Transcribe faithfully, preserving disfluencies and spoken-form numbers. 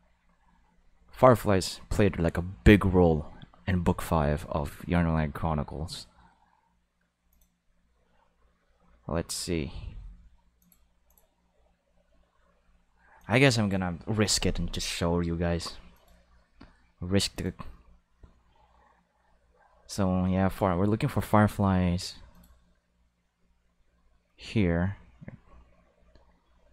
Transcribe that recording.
Fireflies played like a big role in Book five of Yarnland Chronicles. Let's see. I guess I'm gonna risk it and just show you guys. Risk the... So yeah, for we're looking for fireflies here.